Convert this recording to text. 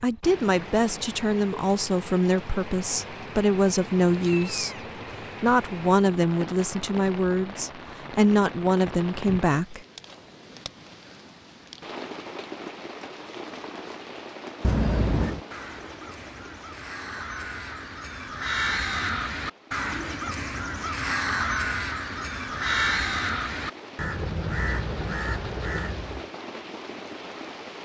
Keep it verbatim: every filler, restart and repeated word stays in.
I did my best to turn them also from their purpose, but it was of no use. Not one of them would listen to my words, and not one of them came back.